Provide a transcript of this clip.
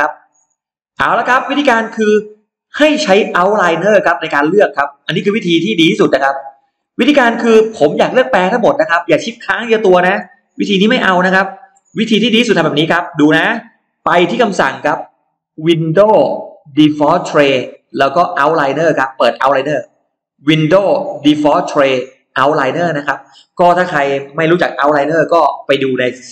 ครับเอาละครับวิธีการคือให้ใช้เอาท์ไลเนอร์ครับในการเลือกครับอันนี้คือวิธีที่ดีที่สุดนะครับวิธีการคือผมอยากเลือกแปลงทั้งหมดนะครับอย่าชิปค้างเยอะตัวนะวิธีนี้ไม่เอานะครับวิธีที่ดีที่สุดทำแบบนี้ครับดูนะไปที่คำสั่งครับ Windows Default Tray แล้วก็ Outliner ครับเปิด Outliner Windows Default Tray Outliner นะครับก็ถ้าใครไม่รู้จัก Outliner ก็ไปดูใน